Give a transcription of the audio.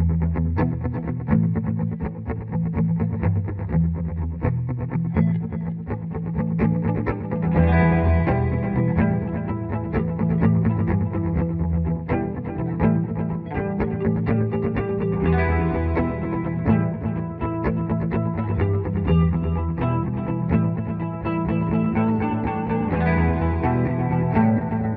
(no speech)